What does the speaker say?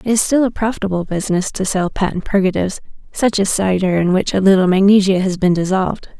It is still a profitable business to sell patent purgatives, such as cider in which a little magnesia has been dissolved.